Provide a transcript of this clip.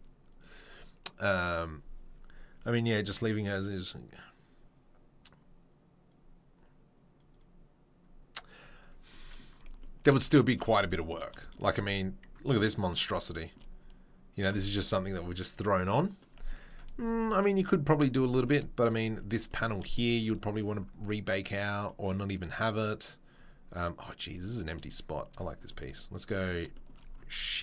I mean, yeah, just leaving it as is. There would still be quite a bit of work. Like, I mean, look at this monstrosity. You know, this is just something that we've just thrown on. I mean, you could probably do a little bit, but I mean, this panel here, you'd probably want to rebake out or not even have it. Oh, geez, this is an empty spot. I like this piece. Let's go